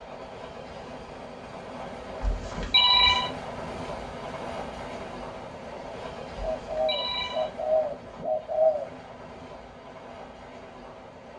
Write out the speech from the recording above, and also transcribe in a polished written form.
(no speech)